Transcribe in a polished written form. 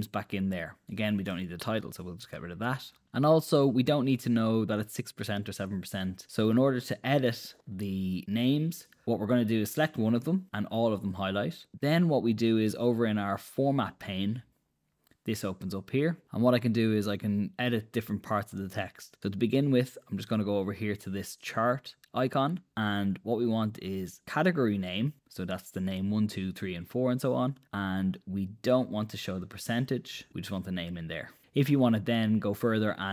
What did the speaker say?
back in there. Again, we don't need the title, so we'll just get rid of that. And also, we don't need to know that it's 6% or 7%. So in order to edit the names, what we're going to do is select one of them and all of them highlight. Then what we do is over in our format pane, this opens up here. And what I can do is I can edit different parts of the text. So to begin with, I'm just going to go over here to this chart icon. And what we want is category name. So that's the name 1, 2, 3, and 4 and so on. And we don't want to show the percentage. We just want the name in there. If you want to then go further and